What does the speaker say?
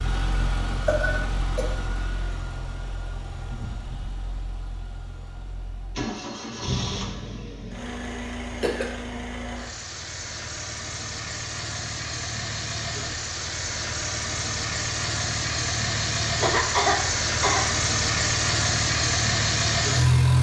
(no speech)